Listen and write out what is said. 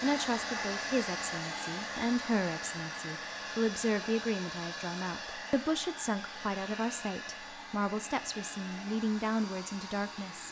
and I trust that both His Excellency and Her Excellency will observe the agreement I have drawn up." The bush had sunk quite out of our sight. Marble steps were seen, leading downwards into darkness.